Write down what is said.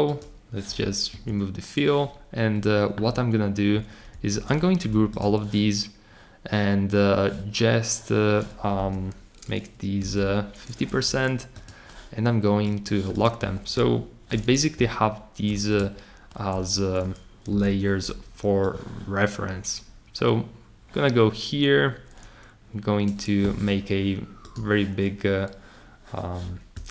let's just remove the fill. And what I'm gonna do is I'm going to group all of these and just make these 50%, and I'm going to lock them. So I basically have these as layers for reference. So I'm gonna go here, I'm going to make a very big